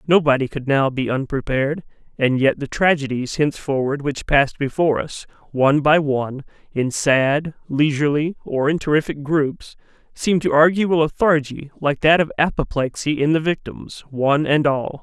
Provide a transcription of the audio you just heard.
Nobody could now be unprepared, and yet the tragedies henceforward which passed before us, one by one, in sad, leisurely, or in terrific groups, seemed to argue a lethargy like that of apoplexy in the victims, one and all.